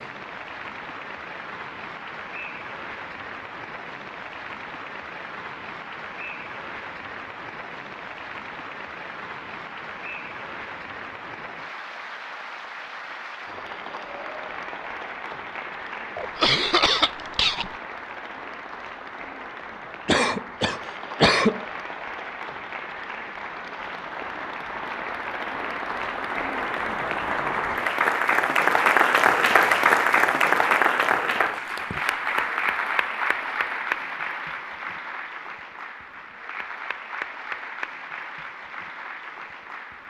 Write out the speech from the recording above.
(no speech)